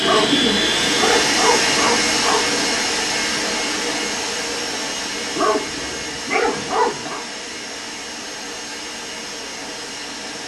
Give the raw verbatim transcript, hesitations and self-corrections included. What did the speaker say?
(no speech)